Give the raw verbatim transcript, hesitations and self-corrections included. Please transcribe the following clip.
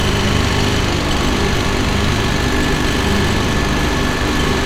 (no speech)